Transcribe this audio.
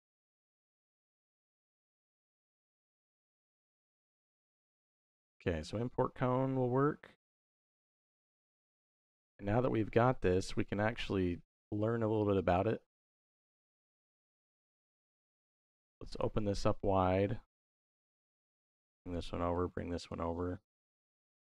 Okay, so import cone will work. And now that we've got this, we can actually learn a little bit about it. Let's open this up wide. Bring this one over, bring this one over.